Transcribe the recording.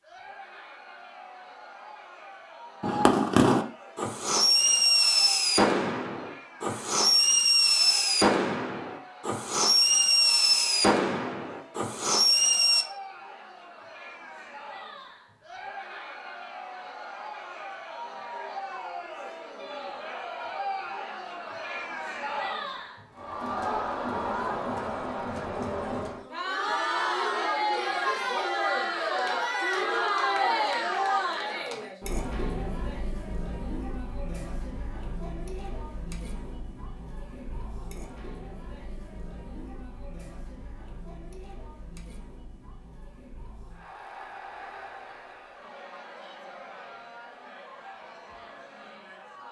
(no speech)